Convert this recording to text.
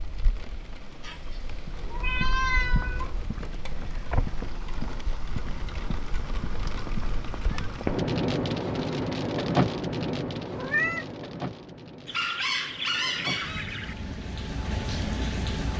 (no speech)